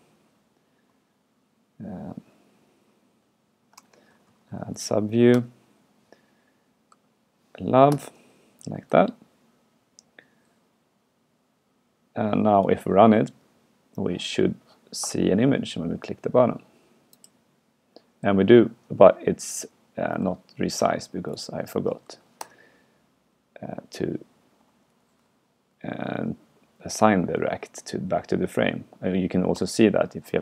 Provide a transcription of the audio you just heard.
Add subview, love, like that. And now if we run it, we should see an image when we click the button. And we do, but it's not resized because I forgot to assign the rect back to the frame. You can also see that if you